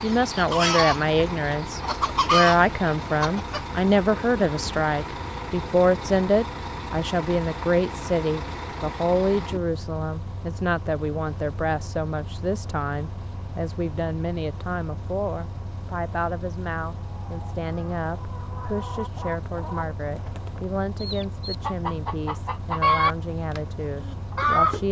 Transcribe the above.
You must not wonder at my ignorance. Where I come from, I never heard of a strike. Before it's ended, I shall be in the great city, the holy Jerusalem. It's not that we want their brass so much this time, as we've done many a time afore." Pipe out of his mouth, and standing up, pushed his chair towards Margaret. He leant against the chimney-piece in a lounging attitude, while she